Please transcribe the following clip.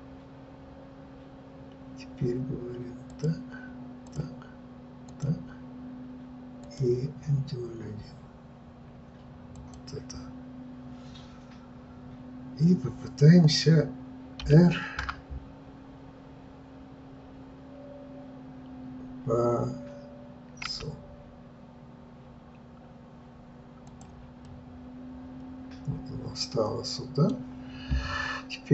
Теперь говорим так, и NT01. Вот это. И попытаемся R по SO. Вот оно стало сюда.